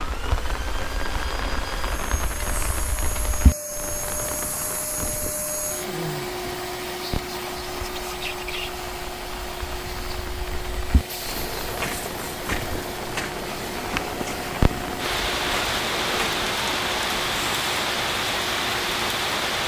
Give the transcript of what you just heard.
(no speech)